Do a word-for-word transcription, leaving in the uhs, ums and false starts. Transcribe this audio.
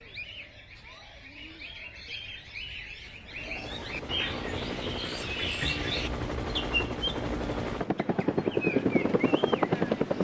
(no speech)